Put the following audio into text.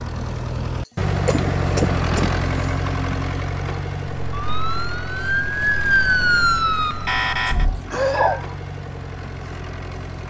(no speech)